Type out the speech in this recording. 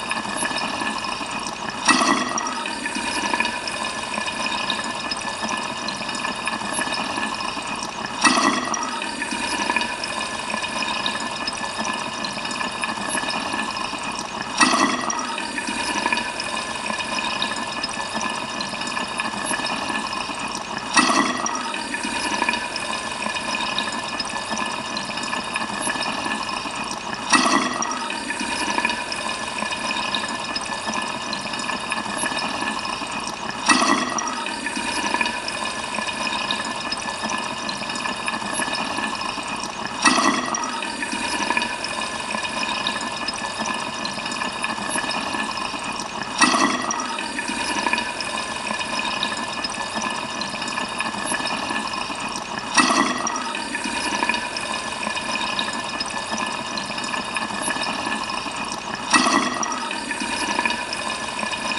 (no speech)